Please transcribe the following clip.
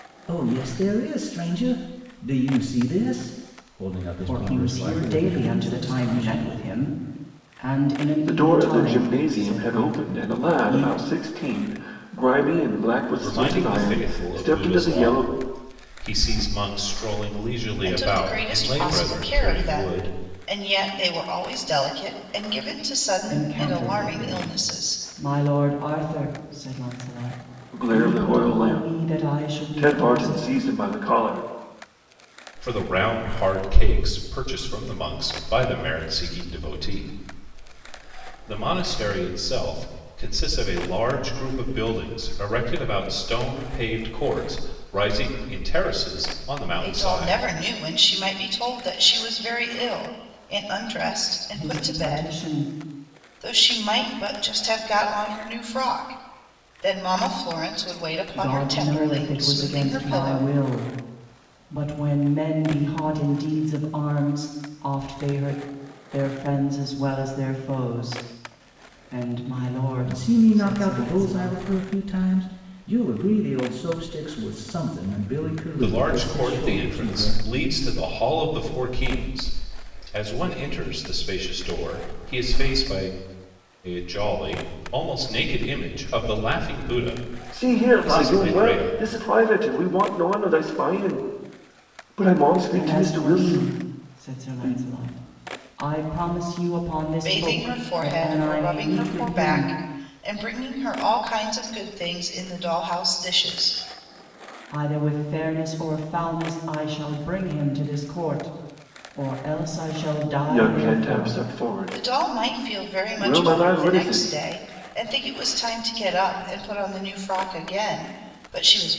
Oh, yes, there is, stranger. Do you see this? Holding up his For he was here daily unto the time we met with him, and in an The door of the gymnasium had opened, and a lad about 16, grimy and black with sweat and iron, stepped into the yellow... He sees monks strolling leisurely about, and lay brethren carrying wood. And yet they were always delicate, and given to sudden and alarming illnesses. My lord Arthur, said Launcelot, glare of the oil lamp. Ted Barton seized him by the collar. For the round, hard cakes purchased from the monks by the merit-seeking devotee. The monastery itself consists of a large group of buildings erected about stone-paved courts rising in terraces on the mountainside. Adol never knew when she might be told that she was very ill, and undressed and put to bed, though she might but just have got on her new frock. Then Mamma Florence would wait upon her tenderly, smoothing her pillow. But when men be hot in deeds of arms, oft they hurt their friends as well as their foes. And my lord... See me knock out the bullseye with her a few times? You'll agree the old soap sticks was something, and Billy could... The large court at the entrance leads to the Hall of the Four Kings. As one enters the spacious door, he is faced by a jolly, almost naked image of the laughing Buddha. See here, my doing well. This is private, and we want no one of thy spying. But I must speak to Mr. Wilson, said Sir Lancelot. I promise you upon this bathing her forehead, and rubbing her poor back, and bringing her all kinds of good things in the dollhouse dishes. Either with fairness or foulness I shall bring him to this court, or else I shall die. Young Cantab stepped forward. The doll might feel very much better the next day, and think it was time to get up and put on the new frock again, but she was